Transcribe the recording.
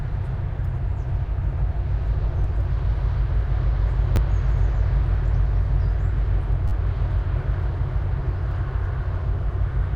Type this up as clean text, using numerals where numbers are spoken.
(no speech)